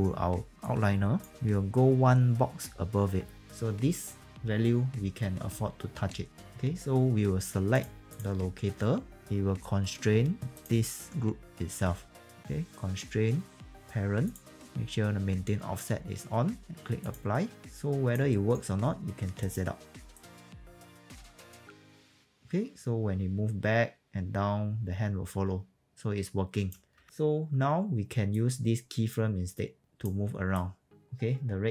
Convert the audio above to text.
our outliner, we will go one box above it. So this value we can afford to touch it. Okay, so we will select the locator. We will constrain this group itself. Okay, constrain parent. Make sure the maintain offset is on and click apply. So whether it works or not, you can test it out. Okay, so when you move back and down, the hand will follow. So it's working. So now we can use this keyframe instead to move around. Okay, the